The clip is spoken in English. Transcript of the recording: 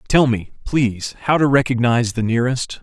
Tell me, please, how to recognize the nearest?